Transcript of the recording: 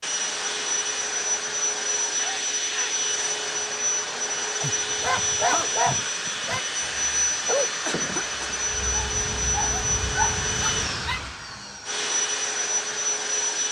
(no speech)